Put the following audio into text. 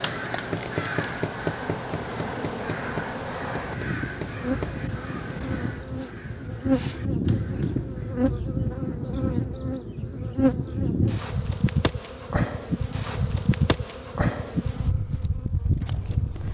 (no speech)